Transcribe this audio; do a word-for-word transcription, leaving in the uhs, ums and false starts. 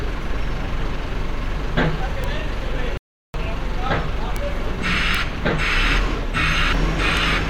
(no speech)